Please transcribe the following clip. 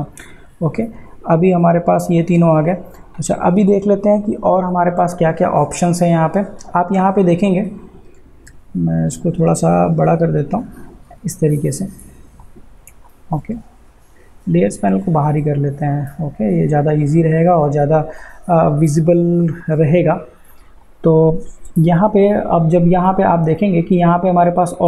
Okay, अभी हमारे पास ये तीनों आ गए। अच्छा, अभी देख लेते हैं कि और हमारे पास क्या क्या ऑप्शंस हैं यहाँ पे। आप यहाँ पे देखेंगे, मैं इसको थोड़ा सा बड़ा कर देता हूँ इस तरीके से। ओके, लेयर्स पैनल को बाहर ही कर लेते हैं। ओके, ये ज़्यादा इजी रहेगा और ज़्यादा विजिबल रहेगा। तो यहाँ पे अब जब यहाँ पे आप देखेंगे कि यहाँ पे हमारे पास